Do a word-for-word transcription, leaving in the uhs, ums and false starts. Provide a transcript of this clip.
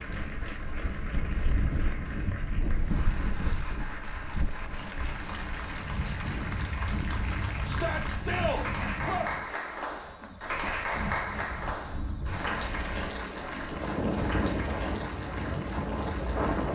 (no speech)